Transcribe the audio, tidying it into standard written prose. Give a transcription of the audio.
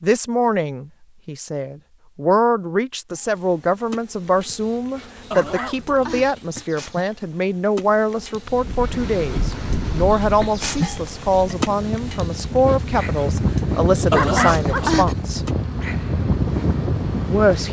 "This morning," he said, "word reached the several governments of Barsoom that the keeper of the atmosphere plant had made no wireless report for 2 days, nor had almost ceaseless calls upon him from a score of capitals elicited a signed response."